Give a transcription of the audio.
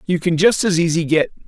You can just as easy get